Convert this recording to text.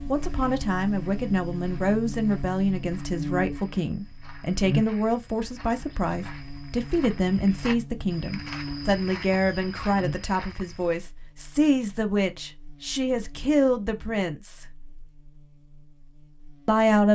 Once upon a time, a wicked nobleman rose in rebellion against his rightful king, and taking the royal forces by surprise, defeated them and seized the kingdom. Suddenly Garabin cried at the top of his voice, "Seize the witch! She has killed the Prince!" "Fly out